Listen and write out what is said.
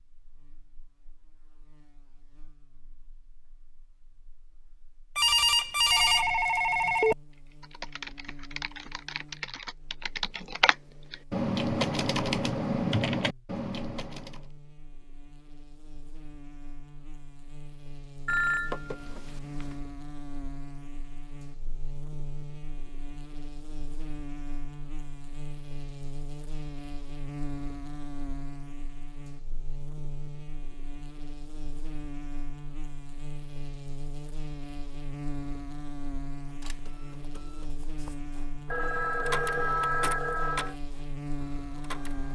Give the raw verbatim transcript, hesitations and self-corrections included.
(no speech)